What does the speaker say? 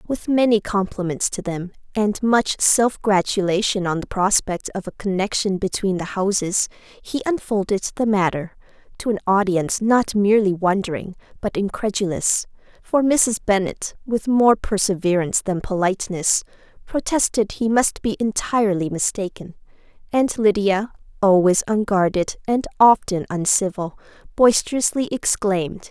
with many compliments to them and much self-gratulation on the prospect of a connection between the houses, he unfolded the matter to an audience not merely wondering, but incredulous. For Mrs. Bennet, with more perseverance than politeness, protested he must be entirely mistaken, and Lydia, always unguarded and often uncivil, boisterously exclaimed,